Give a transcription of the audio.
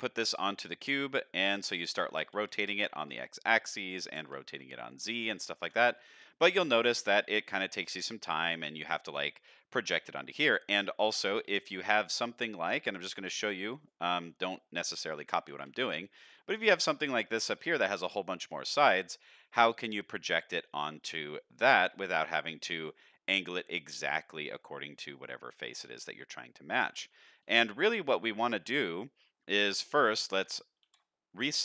put this onto the cube, and so you start like rotating it on the x-axis and rotating it on z and stuff like that. But you'll notice that it kind of takes you some time, and you have to like project it onto here. And also, if you have something like, and I'm just going to show you, don't necessarily copy what I'm doing, but if you have something like this up here that has a whole bunch more sides, how can you project it onto that without having to angle it exactly according to whatever face it is that you're trying to match? And really what we want to do is first, let's reset